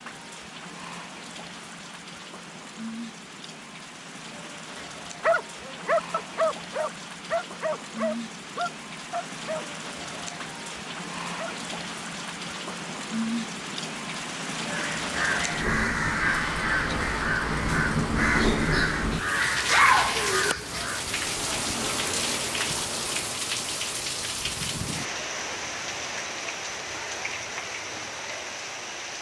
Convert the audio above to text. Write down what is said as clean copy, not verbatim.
(no speech)